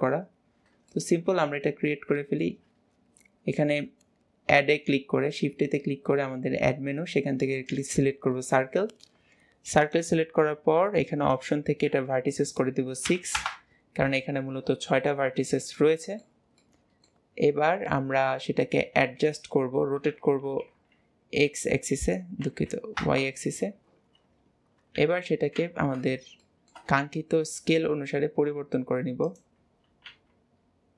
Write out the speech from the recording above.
করা। তো সিম্পল, আমরা এটা ক্রিয়েট করে ফেলি। এখানে অ্যাডে ক্লিক করে শিফটেতে ক্লিক করে আমাদের অ্যাড মেনু, সেখান থেকে সিলেক্ট করব সার্কেল। সার্কেল সিলেক্ট করার পর এখানে অপশন থেকে এটা ভার্টিসেস করে দেব 6, কারণ এখানে মূলত 6টা ভার্টিসেস রয়েছে। এবার আমরা সেটাকে অ্যাডজাস্ট করব, রোটেট করব এক্স অ্যাক্সিসে, দুঃখিত ওয়াই অ্যাক্সিসে। এবার সেটাকে আমাদের কাঙ্ক্ষিত স্কেল অনুসারে পরিবর্তন করে নিব।